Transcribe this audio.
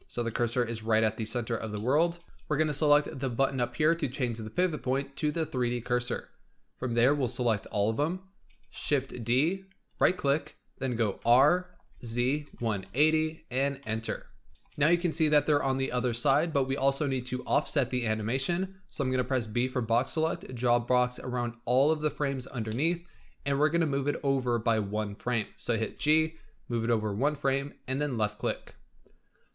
So the cursor is right at the center of the world. We're going to select the button up here to change the pivot point to the 3D cursor. From there, we'll select all of them, Shift D, right click, then go R, Z, 180, and enter. Now you can see that they're on the other side, but we also need to offset the animation. So I'm going to press B for box select, draw a box around all of the frames underneath, and we're going to move it over by 1 frame. So hit G, move it over 1 frame, and then left click.